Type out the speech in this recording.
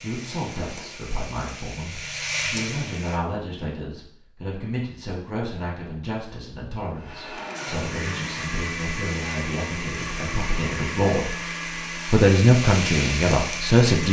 "You would solve deaths," replied my informant, "if you imagined that our legislators could have committed so gross an act of injustice and intolerance. Self-religious and political tyranny may be advocated and propagated abroad, but there is no country in Europe so subdued